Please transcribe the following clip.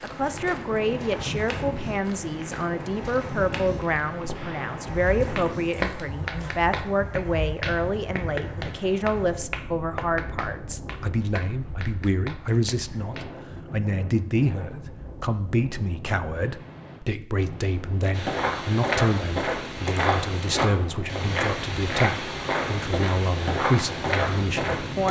A cluster of grave yet cheerful pansies on a deeper purple ground was pronounced very appropriate and pretty, and Beth worked away early and late, with occasional lifts over hard parts. I be lame, I be weary, I resist not. I ne'er did thee hurt. Come beat me, coward. Dick breathed deep, and then, a nocturnal he gave way to the disturbance which had been brought to the attack, which was now rather increasing than diminishing.